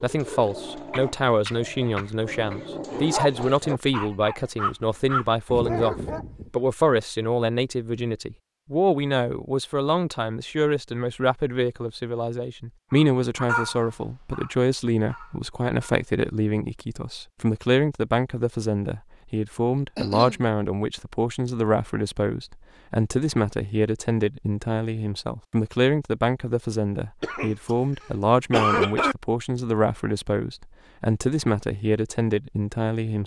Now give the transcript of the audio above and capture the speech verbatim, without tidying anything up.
Nothing false, no towers, no chignons, no shams. These heads were not enfeebled by cuttings, nor thinned by fallings off, but were forests in all their native virginity. War, we know, was for a long time the surest and most rapid vehicle of civilization. Mina was a trifle sorrowful, but the joyous Lina was quite unaffected at leaving Iquitos. From the clearing to the bank of the fazenda, he had formed a large mound on which the portions of the raft were disposed, and to this matter he had attended entirely himself. From the clearing to the bank of the fazenda, he had formed a large mound on which the portions of the raft were disposed, and to this matter he had attended entirely himself.